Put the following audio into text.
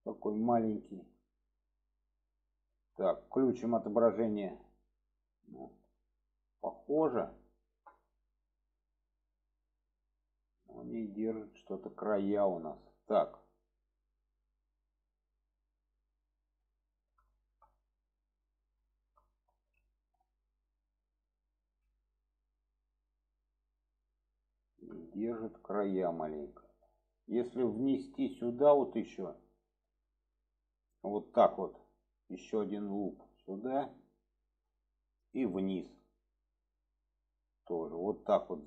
такой маленький. Так, включим отображение. Похоже. Он не держит что-то края у нас. Так. Не держит края маленько. Если внести сюда вот еще, вот так вот, еще один луп сюда и вниз. Тоже вот так вот